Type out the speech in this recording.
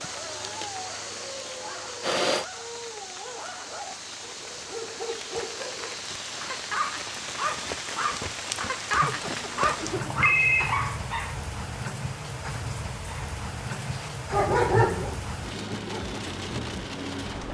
(no speech)